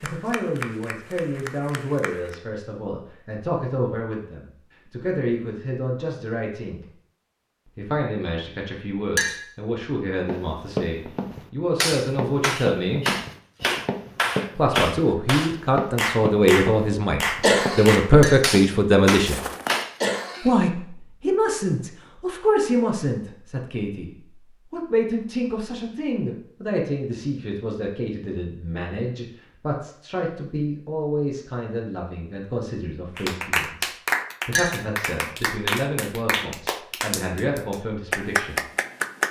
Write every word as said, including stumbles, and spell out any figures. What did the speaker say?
The pioneer went carrying down the warriors first of all, and talked it over with them. Together he could hit on just the right thing. He finally managed to catch a few words, and was sure he had enough to say. "You are certain of what you tell me?" Plus one two, he cut and sawed away with all his might. There was a perfect reach for demolition. "Why, he mustn't! Of course he mustn't," said Katie. "What made him think of such a thing?" But I think the secret was that Katie didn't manage, but tried to be always kind and loving and considerate of Faith's feelings. The captain had said between eleven and twelve months, and Henrietta confirmed his prediction.